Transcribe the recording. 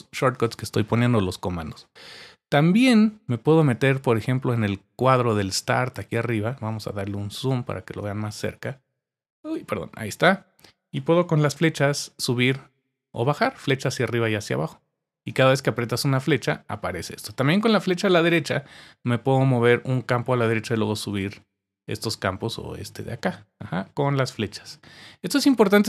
shortcuts que estoy poniendo, los comandos. También me puedo meter, por ejemplo, en el cuadro del Start aquí arriba. Vamos a darle un zoom para que lo vean más cerca. Uy, perdón, ahí está. Y puedo con las flechas subir o bajar, flecha hacia arriba y hacia abajo. Y cada vez que aprietas una flecha, aparece esto. También con la flecha a la derecha, me puedo mover un campo a la derecha y luego subir estos campos o este de acá, con las flechas. Esto es importante